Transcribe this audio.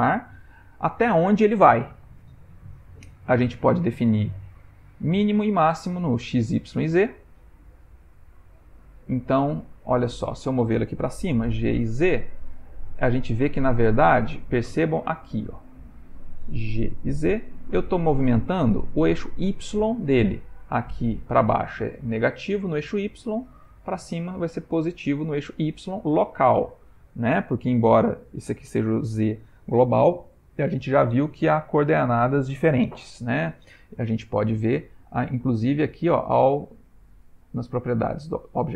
até onde ele vai. A gente pode definir mínimo e máximo no x, y e z. Então, olha só, se eu mover ele aqui para cima, g e z, a gente vê que, na verdade, percebam aqui, ó, g e z, eu estou movimentando o eixo y dele. Aqui para baixo é negativo no eixo y, para cima vai ser positivo no eixo y local, né? Porque embora isso aqui seja o z global, a gente já viu que há coordenadas diferentes, né? A gente pode ver, inclusive aqui, ó, nas propriedades do objeto.